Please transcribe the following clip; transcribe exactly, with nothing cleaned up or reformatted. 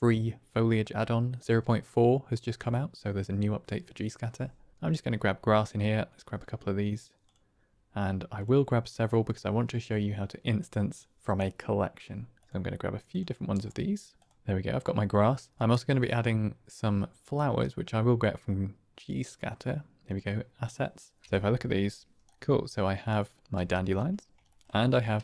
free foliage add-on zero point four has just come out, so there's a new update for G-Scatter. I'm just going to grab grass in here. Let's grab a couple of these. And I will grab several because I want to show you how to instance from a collection. So I'm going to grab a few different ones of these. There we go, I've got my grass. I'm also going to be adding some flowers, which I will get from G-Scatter. Here we go, assets. So if I look at these, cool. So I have my dandelions and I have